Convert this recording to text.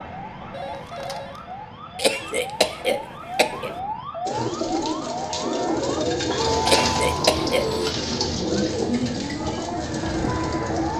(no speech)